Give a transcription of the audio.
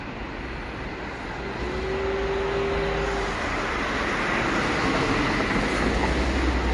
(no speech)